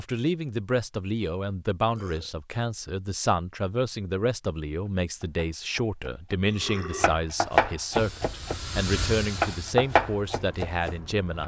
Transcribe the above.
After leaving the breast of Leo and the boundaries of Cancer, the Sun traversing the rest of Leo makes the days shorter, diminishing the size of his circuit, and returning to the same course that he had in Gemini.